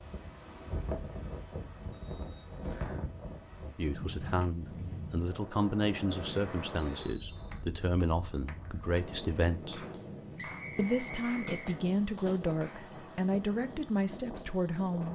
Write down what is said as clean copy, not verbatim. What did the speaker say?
Youth was at hand, and little combinations of circumstances determine often the greatest events. By this time it began to grow dark, and I directed my steps toward home.